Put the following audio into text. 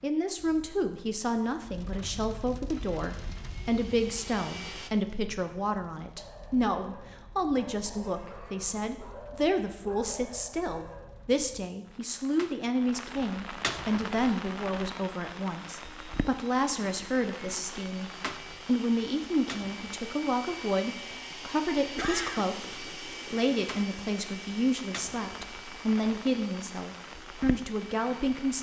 In this room too he saw nothing but a shelf over the door, and a big stone, and a pitcher of water on it. "No, only just look," they said. "There the fool sits still." This day he slew the enemy's king, and then the war was over at once. But Lazarus heard of this scheme, and when the evening came he took a log of wood, covered it with his cloak, laid it in the place where he usually slept, and then hid himself, turned to a galloping